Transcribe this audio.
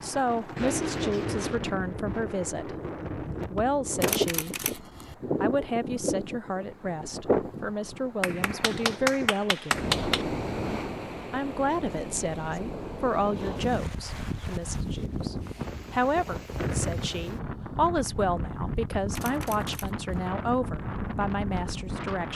So, Mrs. Jewkes is returned from her visit. "Well," said she, "I would have you set your heart at rest, for Mr. Williams will do very well again." "I am glad of it," said I, "for all your jokes," to Mrs. Jewkes. "However," said she, "all is well now, because my watchments are now over, by my master's direction.